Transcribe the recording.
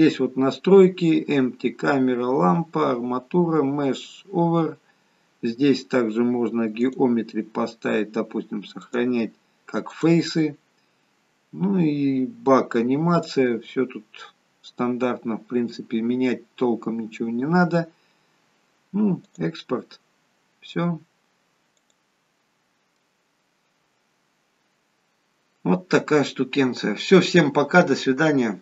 Здесь вот настройки, empty, камера, лампа, арматура, mesh over. Здесь также можно geometry поставить, допустим, сохранять как фейсы. Ну и баг анимация, все тут стандартно, в принципе, менять толком ничего не надо. Ну, экспорт, все. Вот такая штукенция. Все, всем пока, до свидания.